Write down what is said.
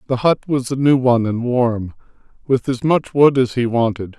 The hut was a new one and warm, with as much wood as he wanted.